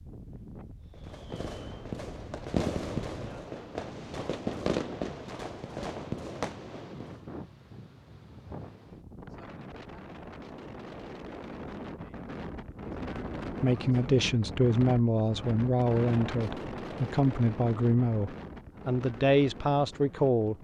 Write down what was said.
Making additions to his memoirs when Raoul entered, accompanied by Grimaud, and the days past recall